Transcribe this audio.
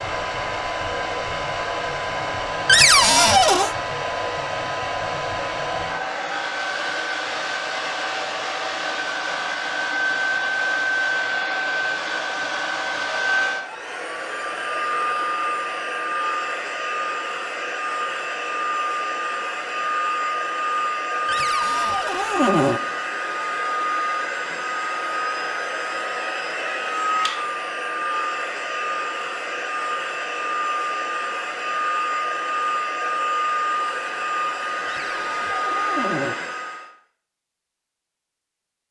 (no speech)